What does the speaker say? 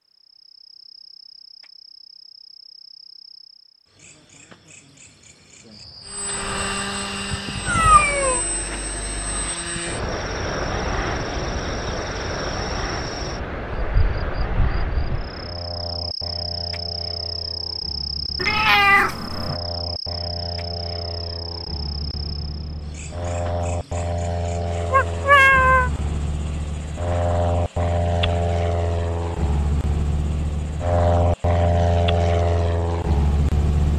(no speech)